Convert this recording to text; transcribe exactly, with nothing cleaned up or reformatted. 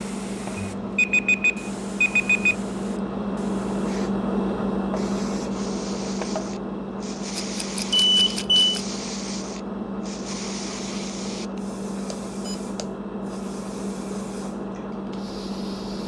(no speech)